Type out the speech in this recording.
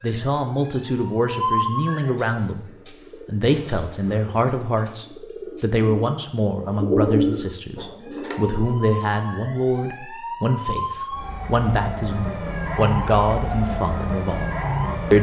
They saw a multitude of worshippers kneeling around them, and they felt in their heart of hearts that they were once more among brothers and sisters, with whom they had one Lord, one faith, one baptism, one God and Father of all.